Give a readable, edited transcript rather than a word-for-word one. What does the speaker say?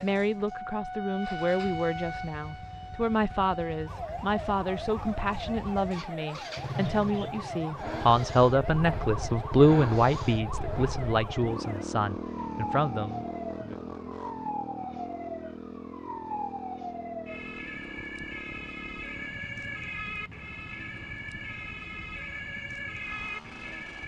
Mary looked across the room to where we were just now, to where my father is, my father so compassionate and loving to me, and tell me what you see. Hans held up a necklace of blue and white beads that glistened like jewels in the sun, and from them